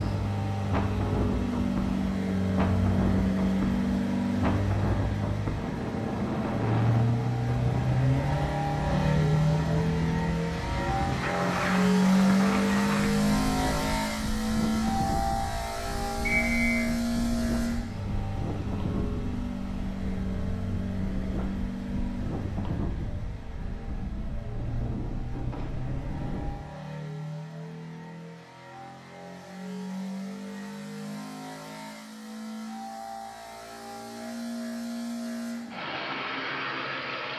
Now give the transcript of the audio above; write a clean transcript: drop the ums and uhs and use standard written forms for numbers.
(no speech)